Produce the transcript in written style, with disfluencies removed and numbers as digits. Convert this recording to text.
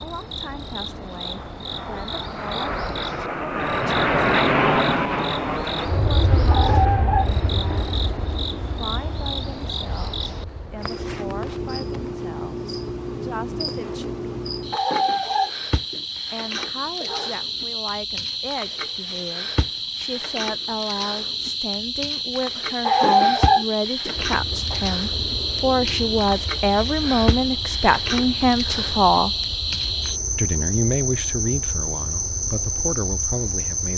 A long time passed away. Then the polar bears were much disappointed. There was a lot of moving around, flying by themselves, and of course by themselves, just as it should be. "And how exactly like an egg you have," she said aloud, standing with her hands ready to catch him, for she was every moment expecting him to fall. "After dinner you may wish to read for a while, but the porter will probably have made